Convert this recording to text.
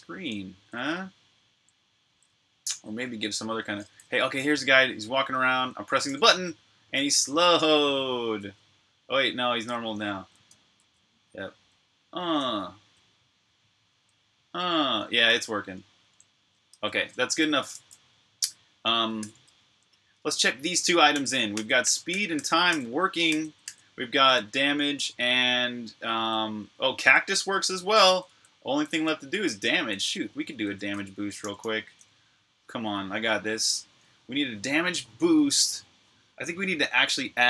Green, huh? Or maybe give some other kind of... Hey, okay, here's a guy. He's walking around. I'm pressing the button, and he's slowed. Oh, wait, no, he's normal now. Yep. Yeah, it's working. Okay, that's good enough. Let's check these two items in. We've got speed and time working. We've got damage and... oh, cactus works as well. Only thing left to do is damage. Shoot, we could do a damage boost real quick. Come on, I got this. We need a damage boost. I think we need to actually add